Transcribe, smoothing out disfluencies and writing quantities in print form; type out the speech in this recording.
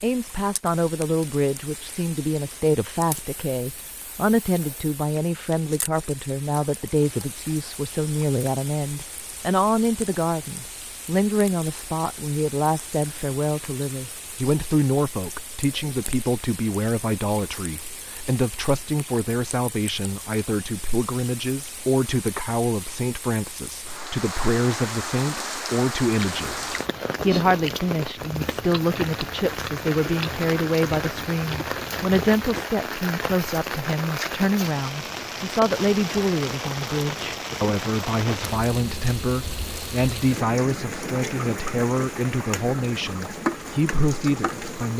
Ames passed on over the little bridge, which seemed to be in a state of fast decay, unattended to by any friendly carpenter now that the days of its use were so nearly at an end, and on into the garden, lingering on the spot where he had last said farewell to Lily. He went through Norfolk, teaching the people to beware of idolatry, and of trusting for their salvation either to pilgrimages or to the cowl of St. Francis, to the prayers of the saints or to images. He had hardly finished, and was still looking at the chips as they were being carried away by the stream, when a gentle step came close up to him, and turning round, he saw that Lady Julia was on the bridge. However, by his violent temper, and desirous of striking a terror into the whole nation, he proceeded, by